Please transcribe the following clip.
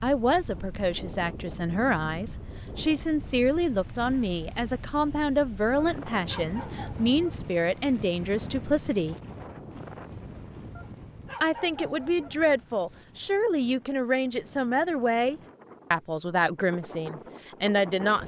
I was a precocious actress in her eyes. She sincerely looked on me as a compound of virulent passions, mean spirit, and dangerous duplicity. "I think it would be dreadful. Surely you can arrange it some other way," said Apples, without grimacing, and I did not